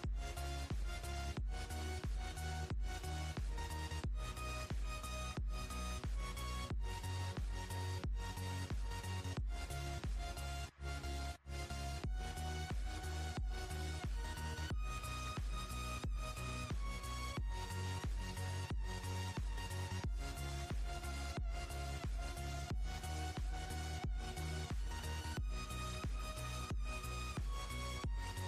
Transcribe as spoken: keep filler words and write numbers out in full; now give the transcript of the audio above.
(no speech)